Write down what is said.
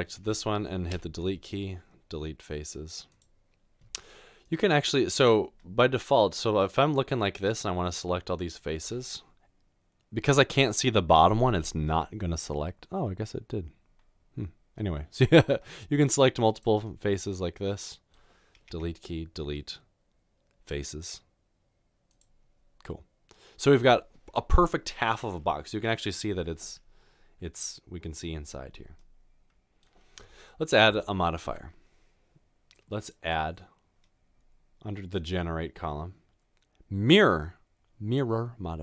Back to this one and hit the delete key, delete faces. You can actually, so by default, so if I'm looking like this and I want to select all these faces, because I can't see the bottom one, it's not going to select. Oh, I guess it did. Anyway, so yeah, you can select multiple faces like this. Delete key, delete faces. Cool. So we've got a perfect half of a box. You can actually see that we can see inside here. Let's add a modifier. Let's add, under the generate column, mirror modifier.